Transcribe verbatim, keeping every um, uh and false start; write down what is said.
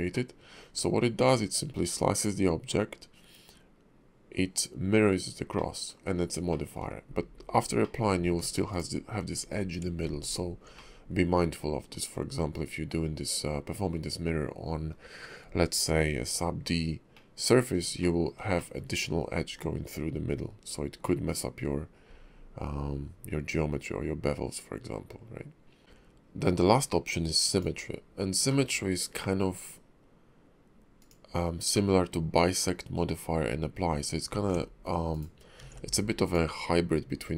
it. So what it does, it simply slices the object, it mirrors it across, and it's a modifier. But after applying, you will still have, the, have this edge in the middle, so be mindful of this. For example, if you're doing this, uh, performing this mirror on, let's say, a sub D surface, you will have additional edge going through the middle, so it could mess up your um, your geometry or your bevels, for example, right? Then the last option is symmetry, and symmetry is kind of um, similar to bisect, modifier, and apply. So it's kind of um, it's a bit of a hybrid between